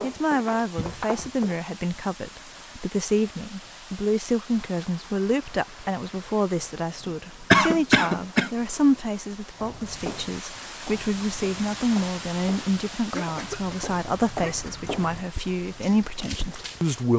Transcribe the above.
Since my arrival the face of the mirror had been covered, but this evening the blue silken curtains were looped up, and it was before this that I stood. Silly child, there are some faces with faultless features which would receive nothing more than an indifferent glance while beside other faces which might have few, if any, pretensions.